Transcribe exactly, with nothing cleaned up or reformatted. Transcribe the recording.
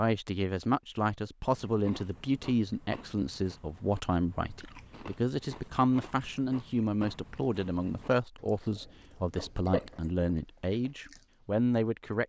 tries to give as much light as possible into the beauties and excellences of what I'm writing, because it has become the fashion and humour most applauded among the first authors of this polite and learned age, when they would correct